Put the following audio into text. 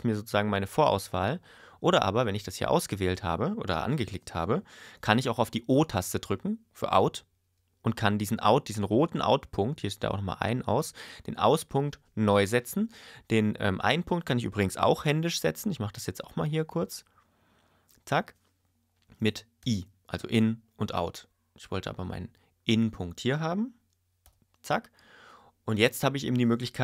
mir sozusagen meine Vorauswahl. Oder aber, wenn ich das hier ausgewählt habe oder angeklickt habe, kann ich auch auf die O-Taste drücken für Out und kann diesen roten Out-Punkt, hier ist da auch nochmal ein aus, den Auspunkt neu setzen. Den Ein-Punkt kann ich übrigens auch händisch setzen. Ich mache das jetzt auch mal hier kurz. Zack. Mit I, also In und Out. Ich wollte aber meinen In-Punkt hier haben. Zack. Und jetzt habe ich eben die Möglichkeit,